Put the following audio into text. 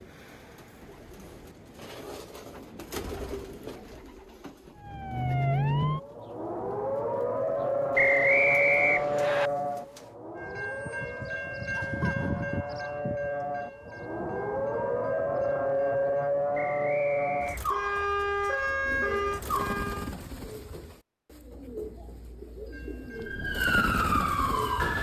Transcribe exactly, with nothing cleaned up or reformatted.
(no speech)